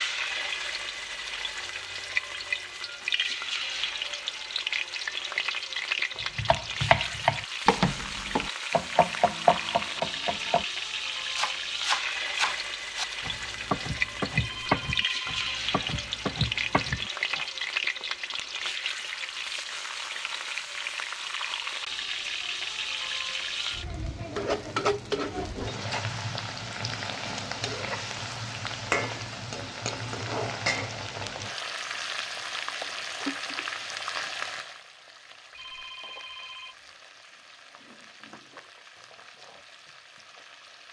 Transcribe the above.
(no speech)